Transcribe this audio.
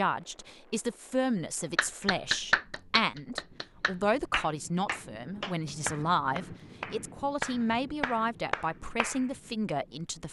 judged is the firmness of its flesh, and although the cod is not firm when it is alive, its quality may be arrived at by pressing the finger into the